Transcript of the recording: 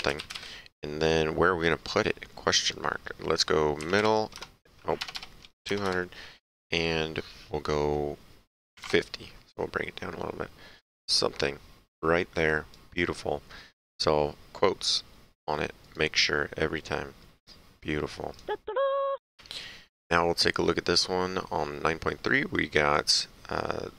something. And then where are we going to put it? Question mark. Let's go middle. Oh, 200. And we'll go 50. So we'll bring it down a little bit. Something right there. Beautiful. So quotes on it. Make sure every time. Beautiful. Now we'll take a look at this one on 9.3. We got